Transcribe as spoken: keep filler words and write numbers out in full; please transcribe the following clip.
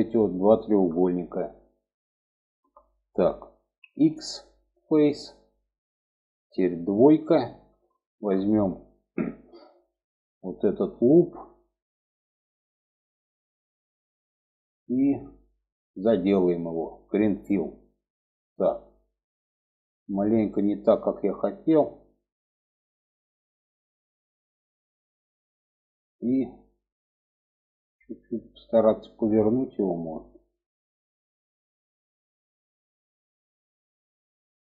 эти вот два треугольника. Так, X face. Теперь двойка. Возьмем вот этот луп и заделаем его. Green fill. Так. Маленько не так, как я хотел. И чуть-чуть стараться повернуть его можно.